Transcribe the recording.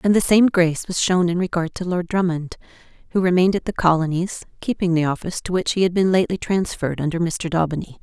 and the same grace was shown in regard to Lord Drummond, who remained at the colonies, keeping the office to which he had been lately transferred under Mr. Daubeny.